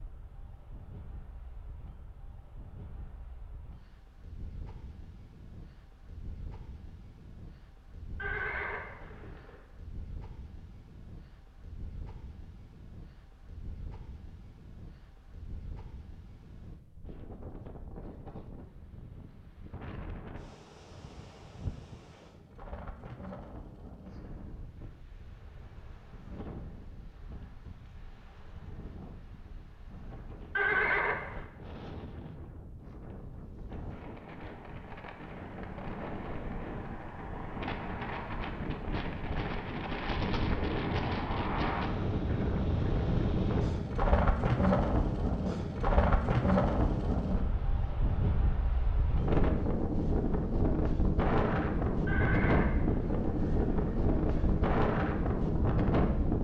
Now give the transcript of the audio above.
(no speech)